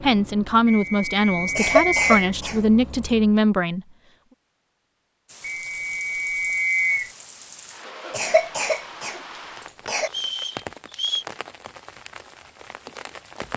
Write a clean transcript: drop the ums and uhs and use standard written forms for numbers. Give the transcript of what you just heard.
Hence, in common with most animals, the cat is furnished with a nictitating membrane.